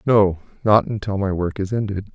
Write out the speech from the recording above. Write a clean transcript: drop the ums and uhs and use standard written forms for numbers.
No, not until my work is ended.